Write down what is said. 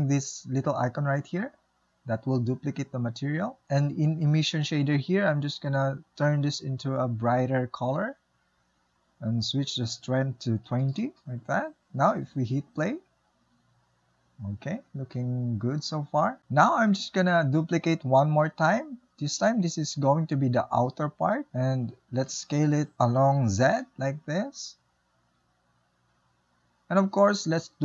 this little icon right here that will duplicate the material. And in emission shader here, I'm just gonna turn this into a brighter color and switch the strength to 20 like that. Now if we hit play, okay, looking good so far. Now I'm just gonna duplicate one more time. This time this is going to be the outer part, and let's scale it along Z like this. And of course, let's